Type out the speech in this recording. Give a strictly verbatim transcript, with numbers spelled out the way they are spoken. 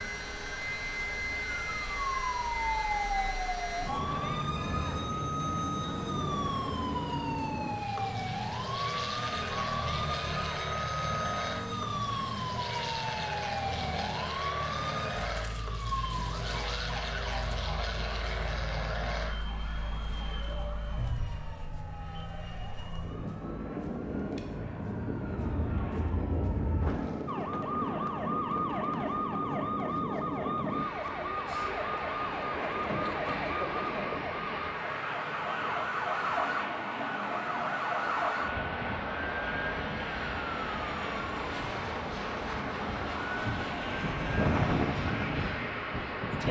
(no speech)